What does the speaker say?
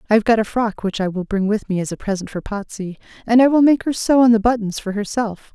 I've got a frock which I will bring with me as a present for Potsy, and I will make her sew on the buttons for herself.